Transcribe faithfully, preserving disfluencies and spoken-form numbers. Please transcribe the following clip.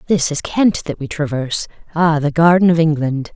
This is Kent that we traverse. Ah, the Garden of England.